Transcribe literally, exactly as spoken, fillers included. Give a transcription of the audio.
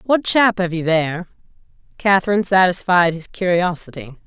What chap have you there?" Catherine satisfied his curiosity.